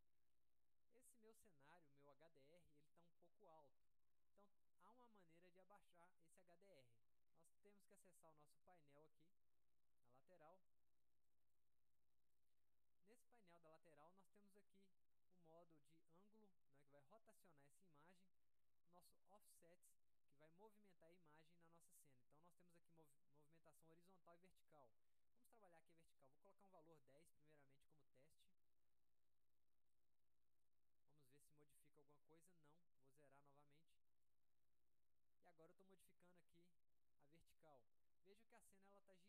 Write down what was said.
Esse meu cenário, meu HDR, ele está um pouco alto. Então há uma maneira de abaixar esse HDR. Nós temos que acessar o nosso painel aqui, na lateral. Nesse painel da lateral nós temos aqui o modo de ângulo, né, que vai rotacionar essa imagem. Nosso offset, que vai movimentar a imagem na nossa cena. Então nós temos aqui movimentação horizontal e vertical. Vamos trabalhar aqui a vertical. Vou colocar um valor 10 primeiramente como teste. Vamos ver se modifica alguma coisa. Não, vou zerar novamente. E agora eu estou modificando aqui a vertical. Veja que a cena está girando.